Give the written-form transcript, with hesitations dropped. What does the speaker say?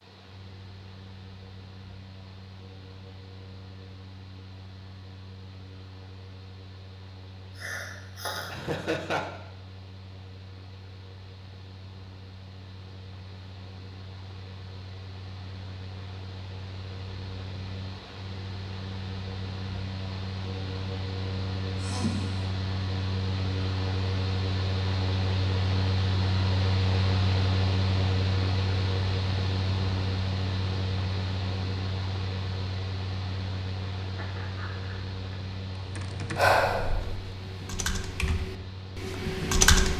(no speech)